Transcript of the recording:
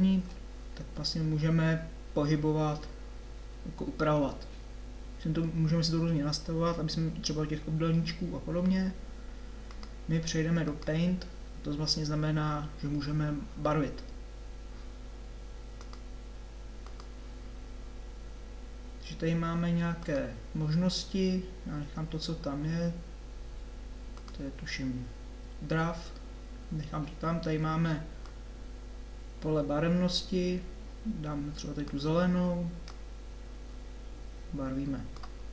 tak vlastně můžeme pohybovat, jako upravovat. Můžeme si to různě nastavovat, aby jsme třeba těch obdélníčků a podobně. My přejdeme do Paint, to vlastně znamená, že můžeme barvit. Takže tady máme nějaké možnosti, já nechám to, co tam je, to je tuším draft, nechám to tam, tady máme pole barevnosti, dáme třeba tady tu zelenou, barvíme.